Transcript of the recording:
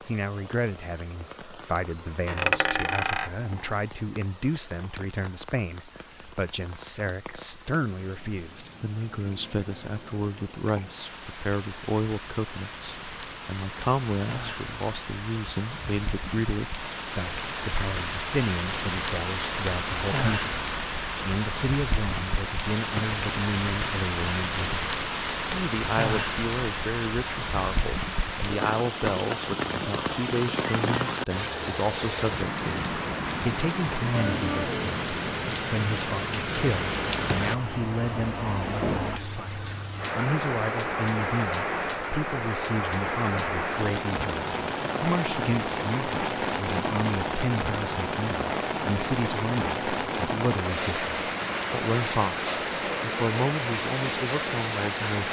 He now regretted having invited the Vandals to Africa and tried to induce them to return to Spain, but Genseric sternly refused. The Negroes fed us afterward with rice, prepared with oil of coconuts, and my comrades who had lost their reason ate it greedily. Thus, the power of Justinian was established throughout the whole country, and the city of Rome was again under the dominion of a Roman empire. The Isle of Philae is very rich and powerful, and the Isle of Bells, which is about 2 days' journey in extent, is also subject to it. He had taken command of these hills when his father was killed, and now he led them on to fight. On his arrival in Medina, people received Muhammad with great interest. He marched against Mecca with an army of 10,000 men, and the cities surrounded with little assistance. But Len Fox, and for a moment he was almost overcome by his emotion.